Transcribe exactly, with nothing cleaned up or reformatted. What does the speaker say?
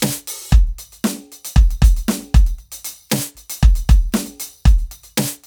(no speech)